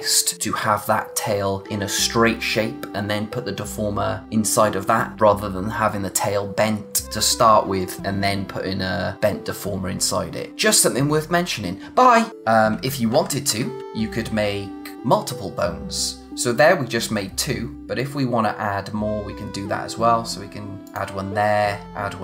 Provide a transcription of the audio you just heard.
to have that tail in a straight shape and then put the deformer inside of that, rather than having the tail bent to start with and then putting a bent deformer inside it. Just something worth mentioning. If you wanted to, you could make multiple bones. So there we just made 2, but if we want to add more, we can do that as well. So we can add one there, add one